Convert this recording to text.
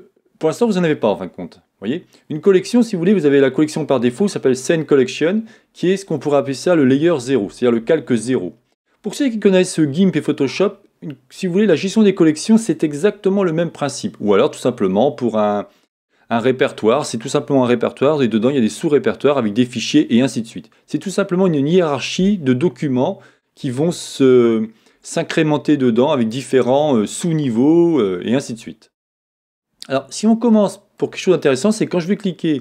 pour l'instant, vous n'en avez pas en fin de compte. Voyez, une collection, si vous voulez, vous avez la collection par défaut, ça s'appelle Scene Collection, qui est ce qu'on pourrait appeler ça le layer 0, c'est-à-dire le calque 0. Pour ceux qui connaissent GIMP et Photoshop, si vous voulez, la gestion des collections, c'est exactement le même principe. Ou alors, tout simplement, pour un répertoire, c'est tout simplement un répertoire, et dedans, il y a des sous-répertoires avec des fichiers, et ainsi de suite. C'est tout simplement une hiérarchie de documents qui vont s'incrémenter dedans avec différents sous-niveaux, et ainsi de suite. Alors, si on commence pour quelque chose d'intéressant, c'est quand je vais cliquer